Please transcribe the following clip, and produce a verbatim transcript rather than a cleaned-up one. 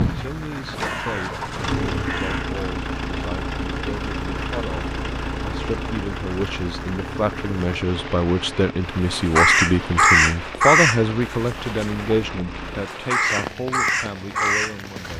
Chinese trade stripped even her wishes in the flattering measures by which their intimacy was to be continued. Father has recollected an engagement that takes our whole family away on Monday.